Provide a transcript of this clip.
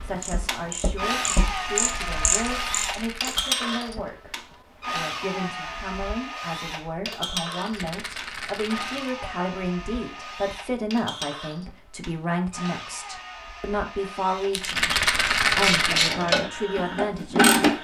such as are sure to be true to their word and effective in their work. They are given to hammering, as it were, upon one note of inferior caliber indeed, but fit enough, I think, to be ranked next, but not be far-reaching, and to regard the trivial advantages